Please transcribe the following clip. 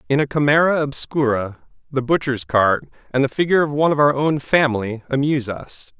In a camera obscura, the butcher's cart, and the figure of one of our own family amuse us.